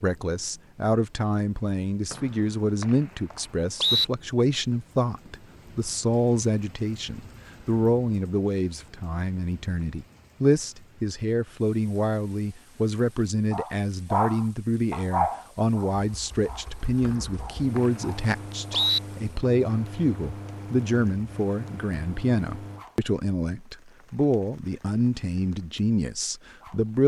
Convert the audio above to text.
reckless, out-of-time playing disfigures what is meant to express the fluctuation of thought, the soul's agitation, the rolling of the waves of time and eternity. Liszt, his hair floating wildly, was represented as darting through the air on wide-stretched pinions with keyboards attached, a play on fugal, the German for grand piano. Spiritual intellect. Boole, the untamed genius, the brilliant